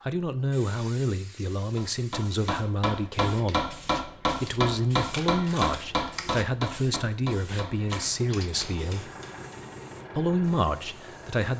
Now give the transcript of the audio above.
I do not know how early the alarming symptoms of her malady came on. It was in the following March that I had the first idea of her being seriously ill.